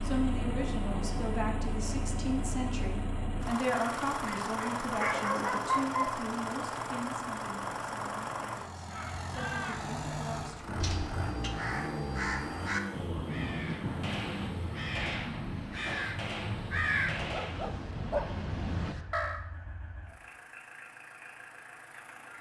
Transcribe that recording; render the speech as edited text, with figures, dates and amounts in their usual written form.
Some of the originals go back to the 16th century, and there are copies or reproductions of the 2 or 3 most famous hunting dogs, such as the Duke of Gloucester.